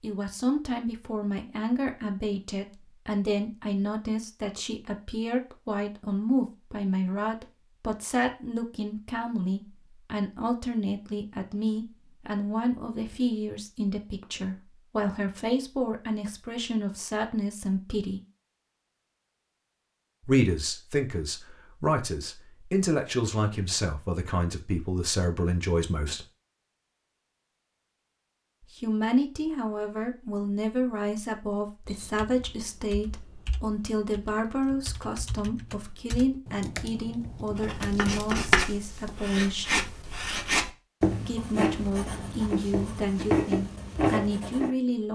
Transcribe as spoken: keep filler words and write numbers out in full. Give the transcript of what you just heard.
It was some time before my anger abated, and then I noticed that she appeared quite unmoved by my wrath, but sat looking calmly and alternately at me and one of the figures in the picture, while her face bore an expression of sadness and pity. Readers, thinkers, writers, intellectuals like himself are the kinds of people the Cerebral enjoys most. Humanity, however, will never rise above the savage state until the barbarous custom of killing and eating other animals is abolished. Give much more in you than you think, and if you really love